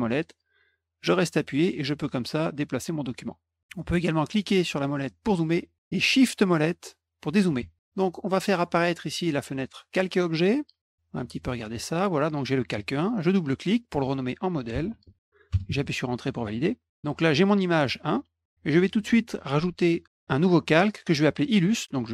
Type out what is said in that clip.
molette, je reste appuyé et je peux comme ça déplacer mon document. On peut également cliquer sur la molette pour zoomer et Shift molette pour dézoomer. Donc on va faire apparaître ici la fenêtre calque et objet. On va un petit peu regarder ça. Voilà, donc j'ai le calque 1, je double-clique pour le renommer en modèle. J'appuie sur Entrée pour valider. Donc là j'ai mon image 1 et je vais tout de suite rajouter un nouveau calque que je vais appeler Illus. Donc